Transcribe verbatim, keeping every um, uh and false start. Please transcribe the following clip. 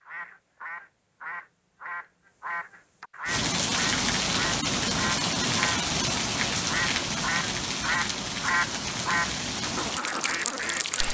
(no speech)